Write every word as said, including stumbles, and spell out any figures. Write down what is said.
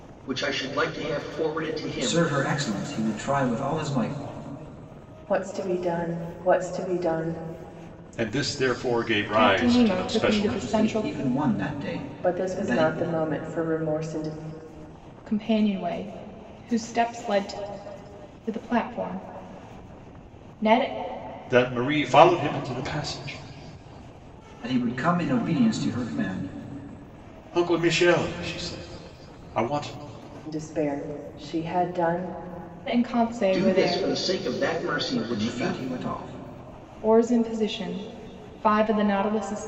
which I should like to have forwarded to him. Sir, Her Excellence, he would try with all his might. What's to be done? What's to be done? And this therefore gave rise to no special to the central... even one that day. But this was not the moment for remorse and defeat. Companionway, whose steps led to the platform. Ned... That Marie followed him into the passage. That he would come in obedience to her command. Uncle Michel, she said, I want... In despair, she had done... And Conseil Do were this there. For the sake of that mercy which he went off. Oars in position. Five of the Nautilus's